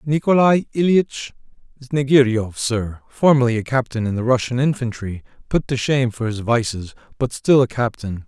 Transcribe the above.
Nikolai Ilyich Znegiryov, sir, formerly a captain in the Russian infantry, put to shame for his vices, but still a captain,